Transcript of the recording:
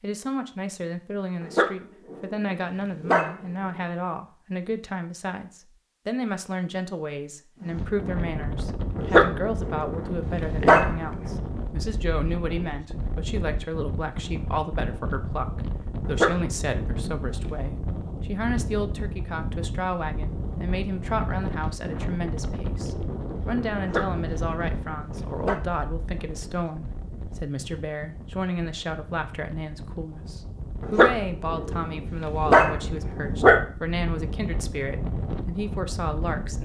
It is so much nicer than fiddling in the street, for then I got none of the money, and now I have it all, and a good time besides. Then they must learn gentle ways, and improve their manners. Having girls about will do it better than anything else. Mrs. Joe knew what he meant, but she liked her little black sheep all the better for her pluck, though she only said in her soberest way. She harnessed the old turkey cock to a straw wagon, and made him trot round the house at a tremendous pace. "Run down and tell him it is all right, Franz, or old Dodd will think it is stolen," said Mr. Bear, joining in the shout of laughter at Nan's coolness. "Hooray!" bawled Tommy from the wall on which he was perched, for Nan was a kindred spirit, and he foresaw larks